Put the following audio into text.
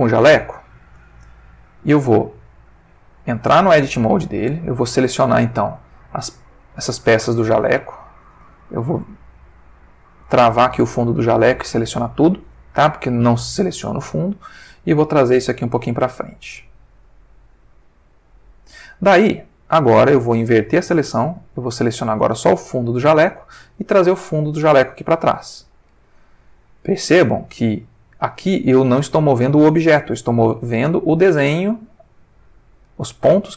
com jaleco, e eu vou entrar no Edit Mode dele, eu vou selecionar então essas peças do jaleco, eu vou travar aqui o fundo do jaleco e selecionar tudo, tá? Porque não se seleciona o fundo, e vou trazer isso aqui um pouquinho para frente. Daí, agora eu vou inverter a seleção, eu vou selecionar agora só o fundo do jaleco e trazer o fundo do jaleco aqui para trás. Percebam que aqui eu não estou movendo o objeto, eu estou movendo o desenho, os pontos